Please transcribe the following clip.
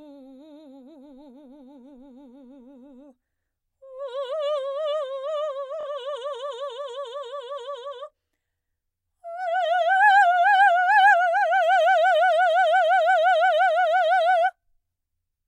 (no speech)